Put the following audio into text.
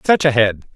Touch ahead.